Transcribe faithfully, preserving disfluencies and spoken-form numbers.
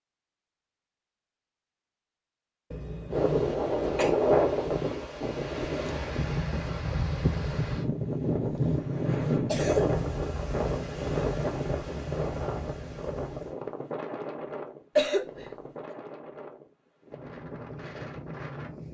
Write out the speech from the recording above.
(no speech)